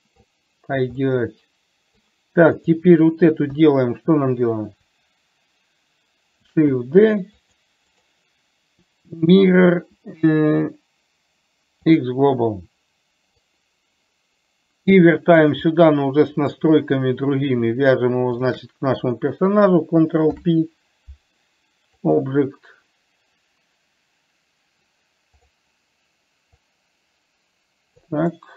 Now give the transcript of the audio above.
пойдет. Так, теперь вот эту делаем. Что нам делаем? Shift-D. Mirror X-Global. И вертаем сюда, но уже с настройками другими. Вяжем его, значит, к нашему персонажу. Ctrl-P. Object. Так.